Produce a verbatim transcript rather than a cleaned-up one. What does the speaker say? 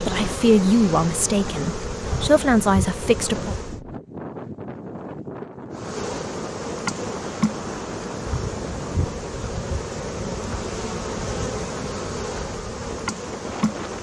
But I fear you are mistaken. Chauvelin's eyes are fixed upon...